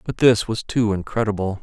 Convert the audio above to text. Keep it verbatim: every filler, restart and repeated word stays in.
But this was too incredible.